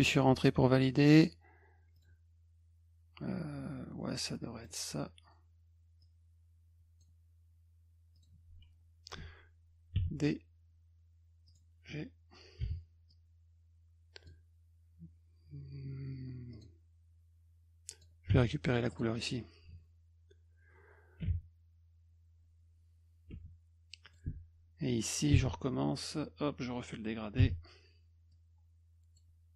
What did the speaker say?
sur entrée pour valider. Ouais, ça devrait être ça. D, G. Je vais récupérer la couleur ici. Et ici, je recommence. Hop, je refais le dégradé.